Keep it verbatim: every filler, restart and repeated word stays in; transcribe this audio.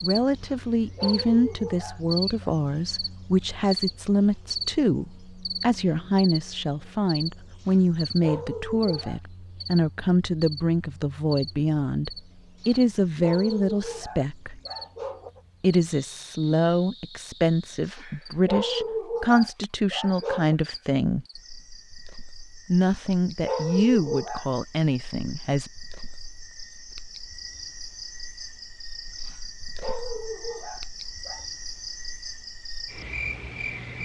relatively even to this world of ours, which has its limits too, as your Highness shall find when you have made the tour of it, and are come to the brink of the void beyond. It is a very little speck. It is a slow, expensive, British, constitutional kind of thing. Nothing that you would call anything has...